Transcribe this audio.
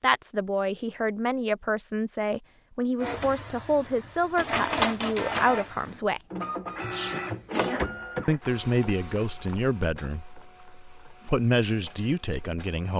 "That's the boy," he heard many a person say when he was forced to hold his silver cup in view out of harm's way. I think there's maybe a ghost in your bedroom. What measures do you take on getting home?